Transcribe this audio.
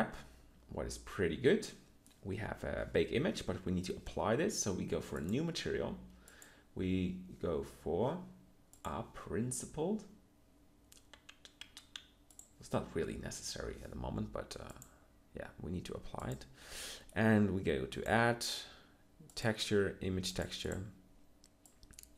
what is pretty good. We have a bake image, but we need to apply this. So we go for a new material. We go for a principled. It's not really necessary at the moment, but yeah, we need to apply it. And we go to add texture, image texture.